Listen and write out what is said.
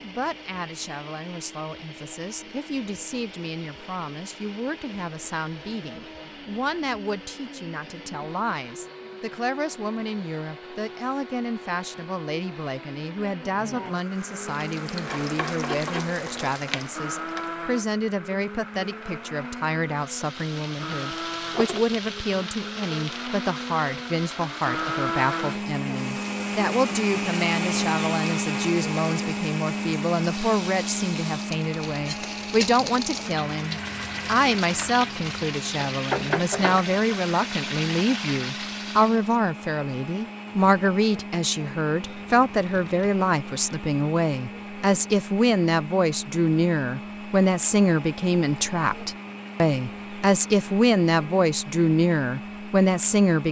But, added Chauvelin with slow emphasis, if you deceived me in your promise, you were to have a sound beating, one that would teach you not to tell lies. The cleverest woman in Europe, the elegant and fashionable Lady Blakeney, who had dazzled London society with her beauty, her wit, and her extravagances, presented a very pathetic picture of tired-out, suffering womanhood, which would have appealed to any but the hard, vengeful heart of her baffled enemy. "That will do," commanded Chauvelin, as the Jew's moans became more feeble, and the poor wretch seemed to have fainted away. "We don't want to kill him. I myself," concluded Chauvelin, "must now very reluctantly leave you. Au revoir, fair lady." Marguerite, as she heard, felt that her very life was slipping away, as if when that voice drew nearer, when that singer became entrapped,